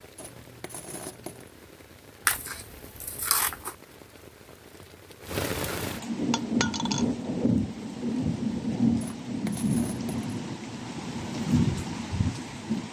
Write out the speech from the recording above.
(no speech)